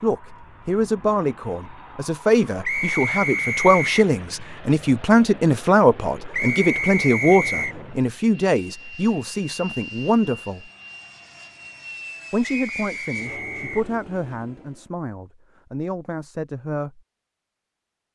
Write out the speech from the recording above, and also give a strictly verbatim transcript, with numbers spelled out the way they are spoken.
Look, here is a barleycorn. As a favour, you shall have it for twelve shillings, and if you plant it in a flower pot and give it plenty of water, in a few days you will see something wonderful." When she had quite finished, she put out her hand and smiled, and the old mouse said to her,